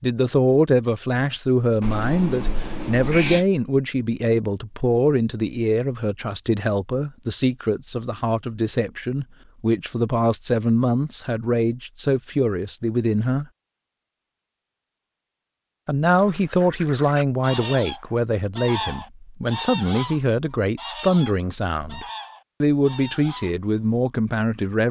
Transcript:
Did the thought ever flash through her mind that never again would she be able to pour into the ear of her trusted helper the secrets of the heart of deception which for the past 7 months had raged so furiously within her? And now he thought he was lying wide awake where they had laid him, when suddenly he heard a great thundering sound. He would be treated with more comparative reverence